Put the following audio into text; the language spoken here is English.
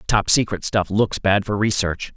Top secret stuff looks bad for research.